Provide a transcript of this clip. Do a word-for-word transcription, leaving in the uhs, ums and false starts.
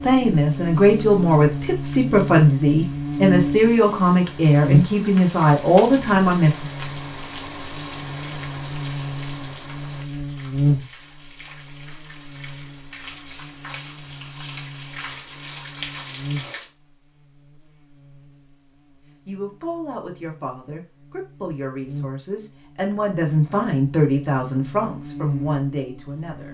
Saying this and a great deal more with tipsy profundity and a serio-comic air, and keeping his eye all the time on Missus You will fall out with your father, cripple your resources, and one doesn't find thirty thousand francs from one day to another.